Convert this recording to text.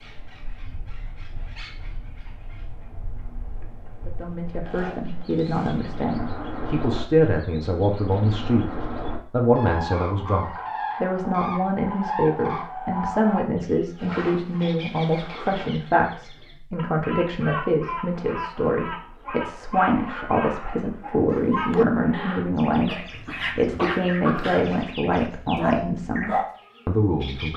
But don't meet your person, he did not understand. People stared at me as I walked along the street. Not one man said I was drunk. There was not one in his favor, and some witnesses introduced new, almost crushing facts in contradiction of his, Mathilde's story. "It's swinish, all this peasant foolery," he murmured, moving away. "It's the game they play when it's light all night in summer." The room from